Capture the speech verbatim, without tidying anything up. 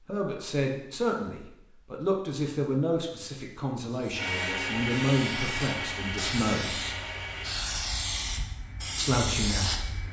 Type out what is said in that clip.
Herbert said, "Certainly," but looked as if there were no specific consolation in this, and remained perplexed and dismayed. Slouching out.